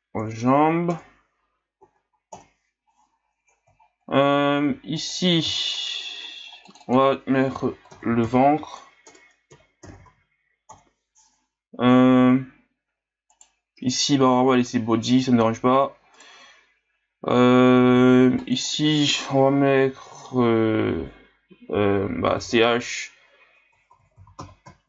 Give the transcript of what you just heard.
aux jambes. Ici, on va mettre le ventre. Ici, bah, on va laisser body, ça ne dérange pas. Ici, on va mettre CH.